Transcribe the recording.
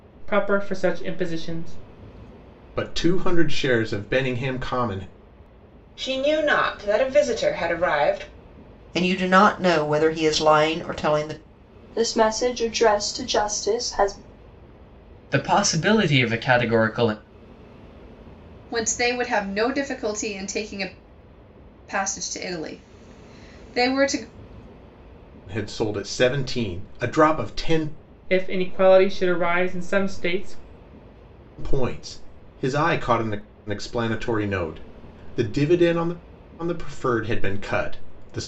proper for such impositions. But 200 shares of Benningham Common. She knew not that a visitor had arrived. And you do not know whether he is lying or telling the... This message addressed to Justice has... The possibility of a categorical... Whence they would have no difficulty in taking a passage to Italy. They were to... Had sold at 17, a drop of 10... If inequality should arise in some states... Points. His eye caught an explanatory note. The dividend on the preferred had been cut.